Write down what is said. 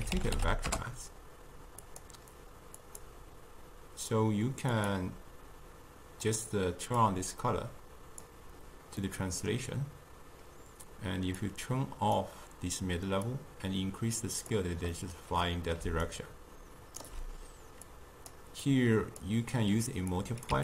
take a vector math. So you can just turn on this color to the translation, and if you turn off this mid-level and increase the scale, they just fly in that direction. Here you can use a multiplier